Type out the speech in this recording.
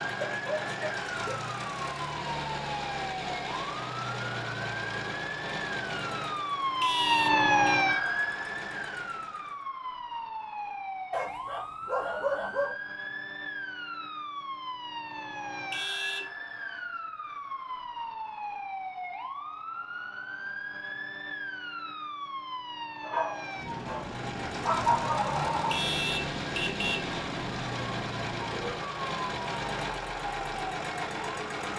(no speech)